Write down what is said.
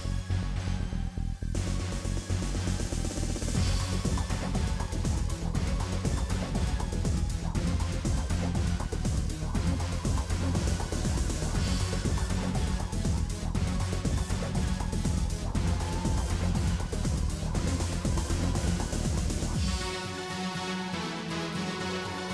(no speech)